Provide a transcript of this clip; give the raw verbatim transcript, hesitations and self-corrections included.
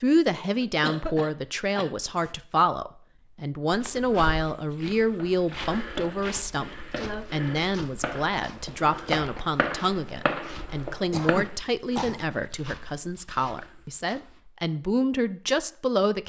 Through the heavy downpour the trail was hard to follow, and once in a while a rear wheel bumped over a stump, and Nan was glad to drop down upon the tongue again and cling more tightly than ever to her cousin's collar, she said, and boomed her just below the